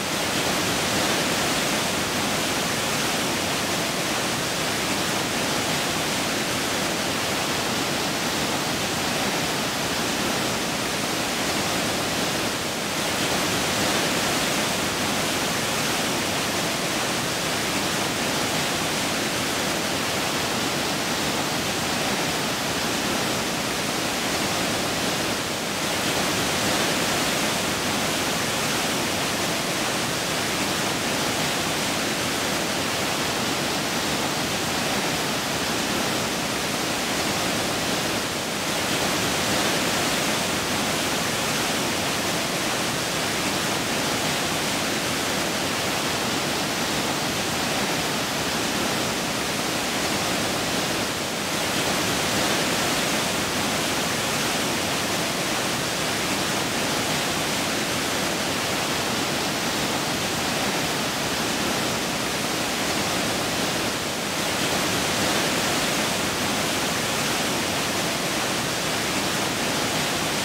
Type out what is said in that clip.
(no speech)